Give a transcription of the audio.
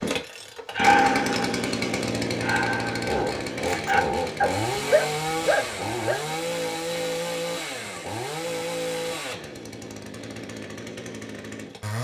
(no speech)